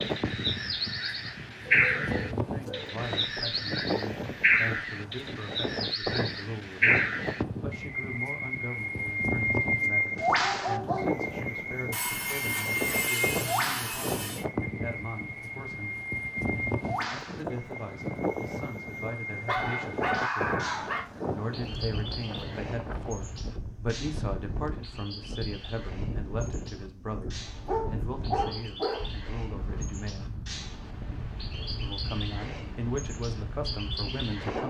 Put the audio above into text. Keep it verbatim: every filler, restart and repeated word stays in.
But she grew more ungovernable in terms of methods, and since she was spared of the Adamant to force him. After the death of Isaac, his sons divided their habitations, nor did they retain what they had before. But Esau departed from the city of Hebron and left it to his brothers, and dwelt in Seir, and ruled over Idumea. Coming on, in which it was the custom for women to come